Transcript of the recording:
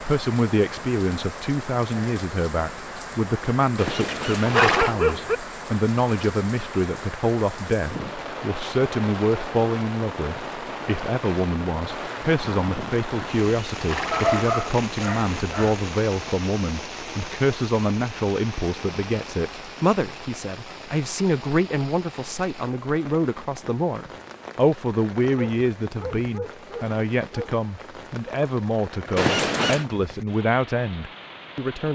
A person with the experience of 2,000 years at her back, with the command of such tremendous powers, and the knowledge of a mystery that could hold off death, was certainly worth falling in love with, if ever woman was. Curses on the fatal curiosity that is ever prompting man to draw the veil from woman, and curses on the natural impulse that begets it. "Mother," he said, "I have seen a great and wonderful sight on the great road across the moor." Oh, for the weary years that have been, and are yet to come, and ever more to come, endless and without end! He returned